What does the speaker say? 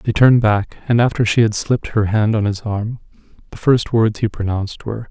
They turned back, and after she had slipped her hand on his arm, the first words he pronounced were,